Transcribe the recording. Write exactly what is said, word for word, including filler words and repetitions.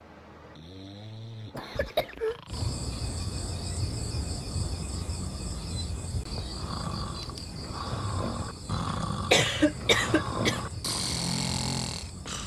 (no speech)